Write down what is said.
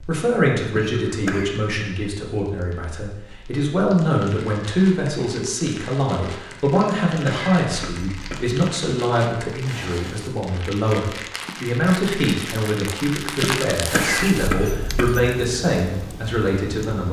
Referring to the rigidity which motion gives to ordinary matter, it is well known that when two vessels at sea collide, the one having the higher speed is not so liable to injury as the one with the lower. The amount of heat held in a cubic foot of air at sea level remained the same as related to the number